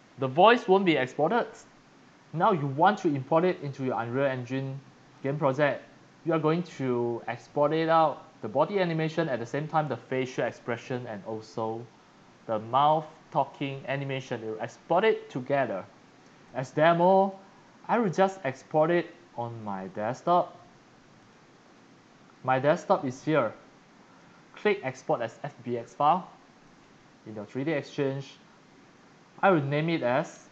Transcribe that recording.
the voice won't be exported. Now you want to import it into your Unreal Engine game project. You are going to export it out, the body animation, at the same time the facial expression and also the mouth talking animation. You export it together. As demo, I will just export it on my desktop. My desktop is here. Click export as FBX file in your 3D Exchange. I will name it as